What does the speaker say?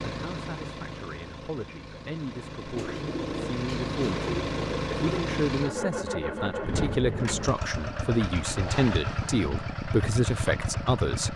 How satisfactory an apology for any disproportion or seeming deformity if we can show the necessity of that particular construction for the use intended, because it affects others.